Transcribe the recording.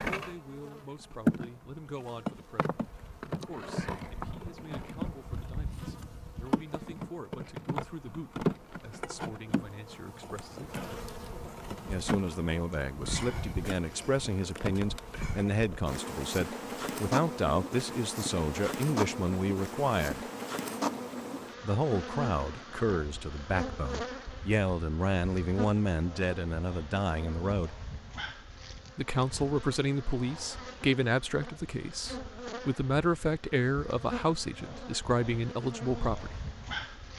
Or they will, most probably, let him go on for the present. Of course, if he is made accountable for the diamonds, there will be nothing for it but to go through the boot, as the sporting financier expresses it. As soon as the mailbag was slipped, he began expressing his opinions, and the head constable said, "Without doubt, this is the soldier Englishman we required." The whole crowd, curs to the backbone, yelled and ran, leaving one man dead and another dying in the road. The counsel representing the police gave an abstract of the case, with the matter-of-fact air of a house agent describing an eligible property.